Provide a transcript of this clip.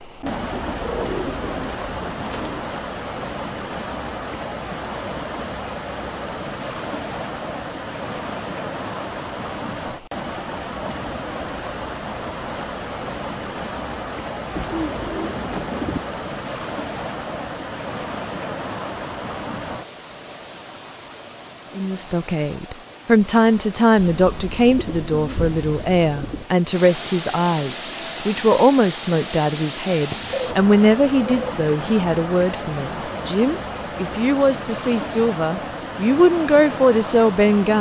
In the stockade, from time to time the doctor came to the door for a little air, and to rest his eyes, which were almost smoked out of his head, and whenever he did so he had a word for me. "Jim, if you was to see Silver, you wouldn't go for to sell Ben Gunn.